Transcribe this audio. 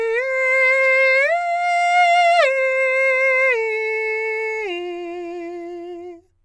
(no speech)